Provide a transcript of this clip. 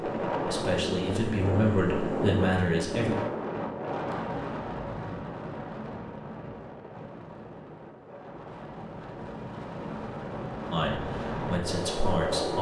especially if it be remembered that matter is everywhere. When its parts